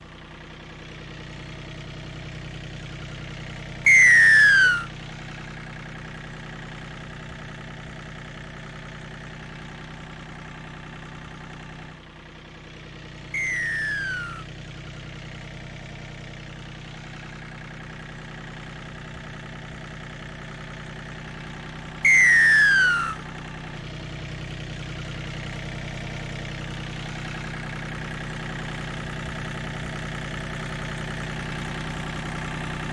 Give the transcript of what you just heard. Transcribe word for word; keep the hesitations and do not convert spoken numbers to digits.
(no speech)